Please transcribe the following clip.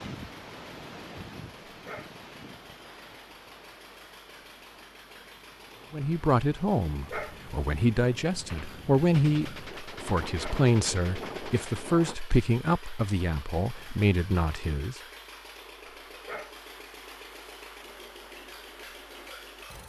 When he brought it home, or when he digested, or when he... For 'tis plain, sir, if the first picking up of the apple made it not his,